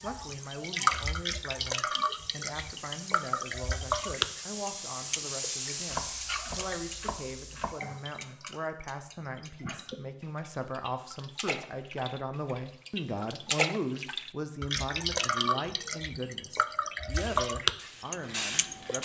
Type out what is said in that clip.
Luckily, my wound was only a slight one, and after binding it up as well as I could, I walked on for the rest of the journey, till I reached a cave at the foot of a mountain, where I passed the night in peace, making my supper off some fruits I had gathered on the way. One god, Ormuzd, was the embodiment of light and goodness. The other, Ahriman,